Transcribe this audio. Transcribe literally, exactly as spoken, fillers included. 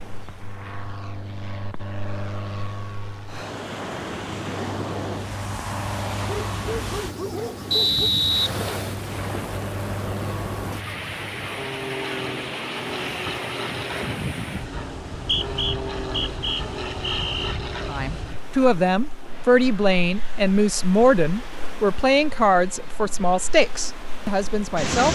Two of them, Ferdy Blaine and Moose Morden, were playing cards for small stakes. Husbands myself